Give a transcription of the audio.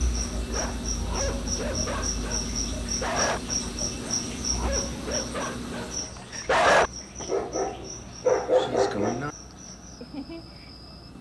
She's going nuts.